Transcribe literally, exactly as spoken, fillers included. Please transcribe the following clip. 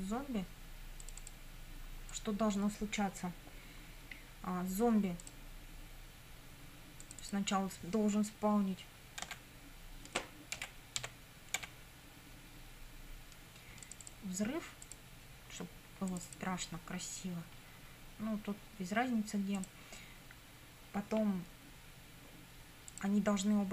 зомби. Что должно случаться? А, зомби сначала должен спаунить. Взрыв, чтобы было страшно, красиво. Ну, тут без разницы где. Потом они должны оба